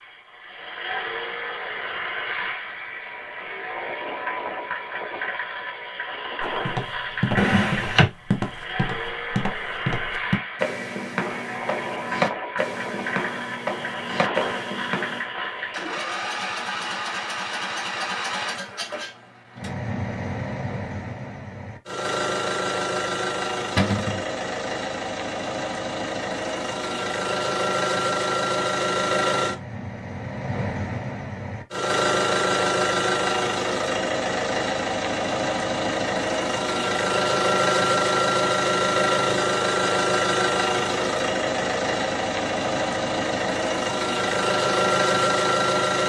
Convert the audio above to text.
(no speech)